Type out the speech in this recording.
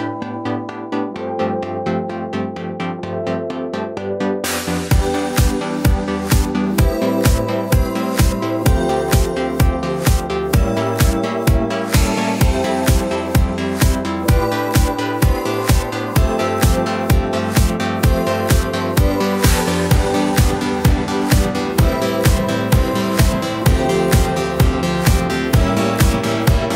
(no speech)